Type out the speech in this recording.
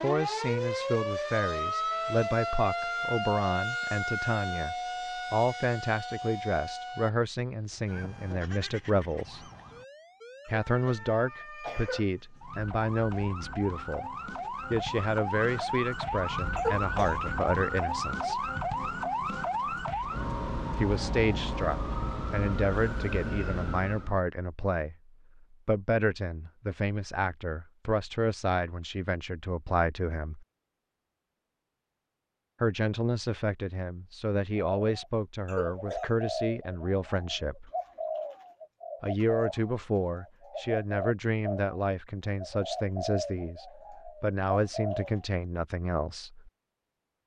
forest scene is filled with fairies, led by Puck, Oberon, and Titania, all fantastically dressed, rehearsing and singing in their mystic revels. Catherine was dark, petite, and by no means beautiful, yet she had a very sweet expression and a heart of utter innocence. He was stage-struck, and endeavored to get even a minor part in a play, but Betterton, the famous actor, thrust her aside when she ventured to apply to him. Her gentleness affected him so that he always spoke to her with courtesy and real friendship. A year or two before, she had never dreamed that life contained such things as these, but now it seemed to contain nothing else.